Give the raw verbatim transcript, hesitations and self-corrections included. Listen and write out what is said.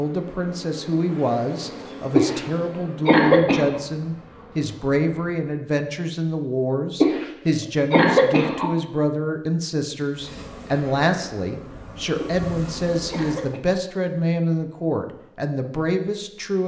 told the princess who he was, of his terrible duel with Judson, his bravery and adventures in the wars, his generous gift to his brother and sisters, and lastly, Sir Edwin says he is the best read man in the court and the bravest, truest,